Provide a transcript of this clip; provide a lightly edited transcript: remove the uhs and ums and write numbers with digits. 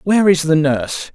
Where is the nurse?